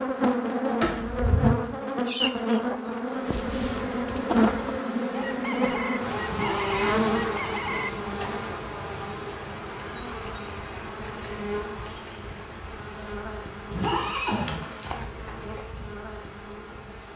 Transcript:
(no speech)